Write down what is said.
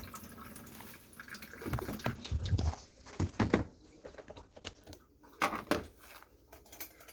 (no speech)